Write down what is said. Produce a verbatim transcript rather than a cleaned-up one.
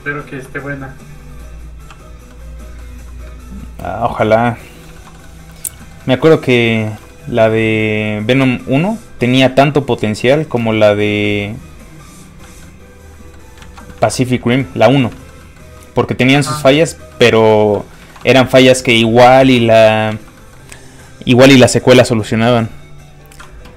Espero que esté buena. Ah, ojalá. Me acuerdo que la de Venom uno tenía tanto potencial como la de Pacific Rim, la uno. Porque tenían sus fallas, pero eran fallas que igual y la igual y la secuela solucionaban.